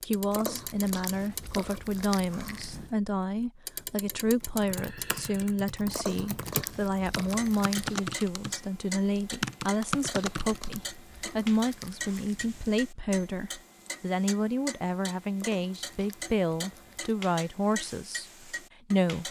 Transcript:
He was, in a manner, covered with diamonds, and I, like a true pirate, soon let her see that I had more mind to the jewels than to the lady. Alison's got a puppy, and Michael's been eating plate powder, as anybody would ever have engaged Big Bill to ride horses. No,